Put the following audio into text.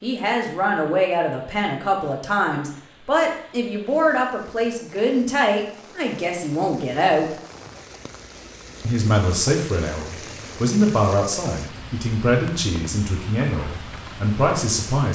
He has run away out of the pen a couple of times, but if you board up a place good and tight, I guess he won't get out. His man was safe for an hour, was in the bar outside, eating bread and cheese and drinking ale, and Bryce's surprise